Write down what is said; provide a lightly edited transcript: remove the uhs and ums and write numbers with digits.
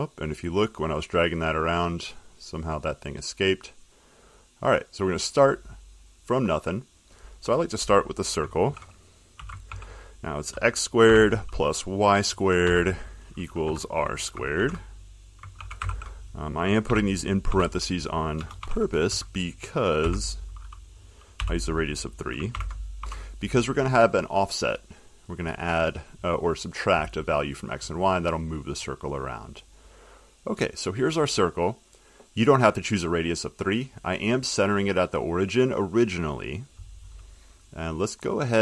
And if you look, when I was dragging that around, somehow that thing escaped. Alright, so we're going to start from nothing. So I like to start with a circle. Now it's x squared plus y squared equals r squared. I am putting these in parentheses on purpose because I use the radius of 3. Because we're going to have an offset. We're going to add or subtract a value from x and y, and that'll move the circle around. Okay, so here's our circle. You don't have to choose a radius of 3. I am centering it at the origin originally. And let's go ahead